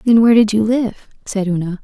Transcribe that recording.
Then where did you live? Said Una.